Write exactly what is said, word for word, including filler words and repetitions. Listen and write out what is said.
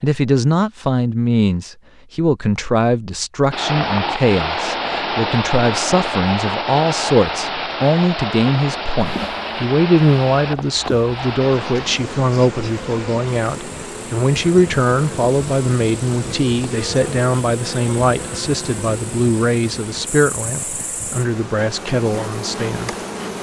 And if he does not find means, he will contrive destruction and chaos, will contrive sufferings of all sorts, only to gain his point. He waited in the light of the stove, the door of which she flung open before going out, and when she returned, followed by the maiden with tea, they sat down by the same light, assisted by the blue rays of the spirit lamp under the brass kettle on the stand.